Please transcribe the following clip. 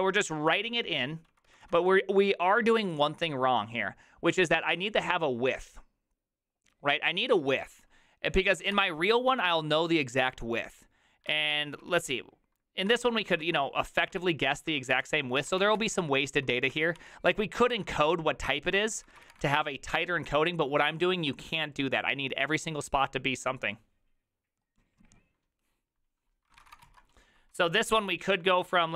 We're just writing it in, but we are doing one thing wrong here, which is that I need to have a width, right? I need a width because in my real one, I'll know the exact width. And let's see. In this one, we could, you know, effectively guess the exact same width. So there will be some wasted data here. Like we could encode what type it is to have a tighter encoding, but what I'm doing, you can't do that. I need every single spot to be something. So this one, we could go from,